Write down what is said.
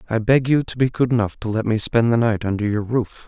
I beg you to be good enough to let me spend the night under your roof.